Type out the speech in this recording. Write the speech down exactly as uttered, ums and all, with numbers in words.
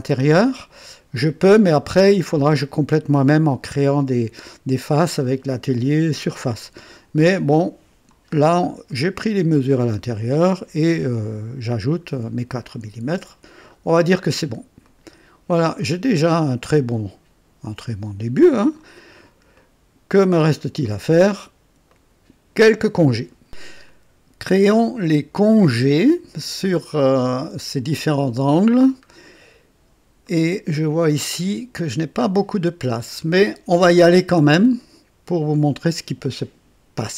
intérieur. Je peux, mais après, il faudra que je complète moi-même en créant des, des faces avec l'atelier surface. Mais bon, là, j'ai pris les mesures à l'intérieur et euh, j'ajoute mes quatre millimètres. On va dire que c'est bon. Voilà, j'ai déjà un très bon, un très bon début. Hein. Que me reste-t-il à faire? Quelques congés. Créons les congés sur euh, ces différents angles. Et je vois ici que je n'ai pas beaucoup de place, mais on va y aller quand même pour vous montrer ce qui peut se passer.